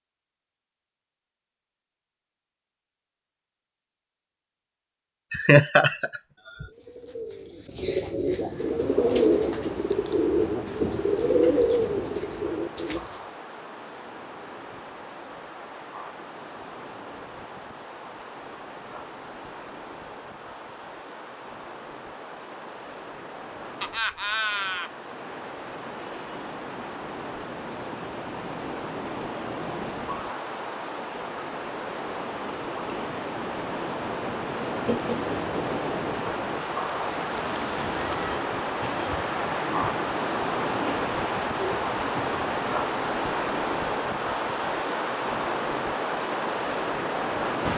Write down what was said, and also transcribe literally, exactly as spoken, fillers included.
(no speech)